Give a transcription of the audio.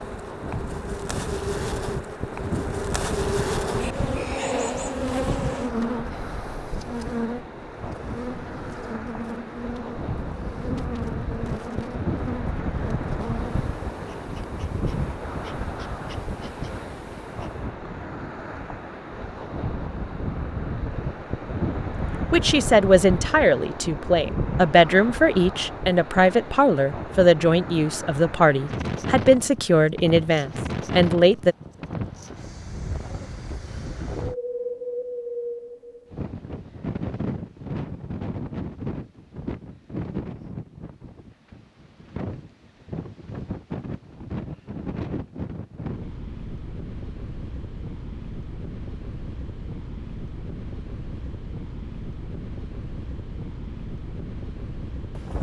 Which she said was entirely too plain. A bedroom for each and a private parlor for the joint use of the party had been secured in advance, and late the